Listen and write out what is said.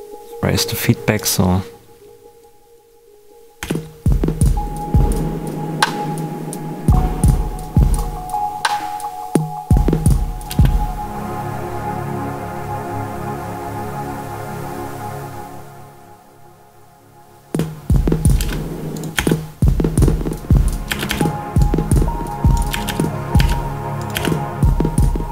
Raise the feedback, so